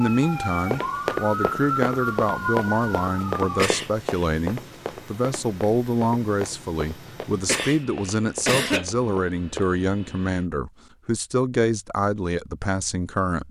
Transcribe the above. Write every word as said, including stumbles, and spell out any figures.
In the meantime, while the crew gathered about Bill Marline were thus speculating, the vessel bowled along gracefully, with a speed that was in itself exhilarating to her young commander, who still gazed idly at the passing current.